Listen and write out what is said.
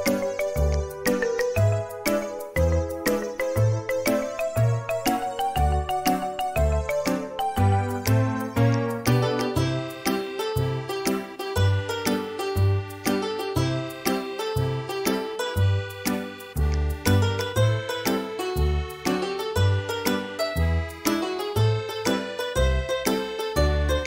(no speech)